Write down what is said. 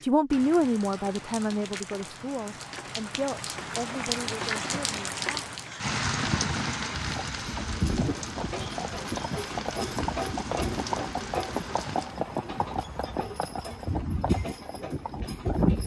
She won't be new anymore by the time I'm able to go to school, and still, everybody will go through me.